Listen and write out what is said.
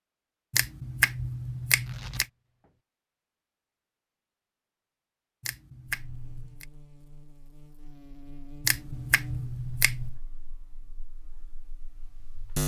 (no speech)